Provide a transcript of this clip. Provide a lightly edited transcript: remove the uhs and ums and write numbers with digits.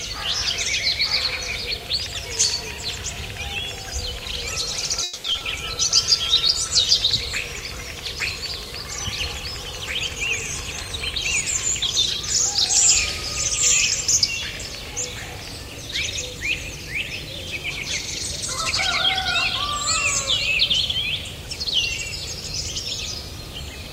(no speech)